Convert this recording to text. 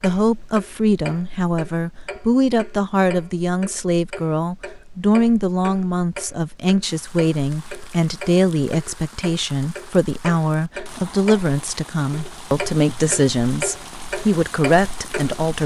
The hope of freedom, however, buoyed up the heart of the young slave girl during the long months of anxious waiting and daily expectation for the hour of deliverance to come. To make decisions, he would correct and alter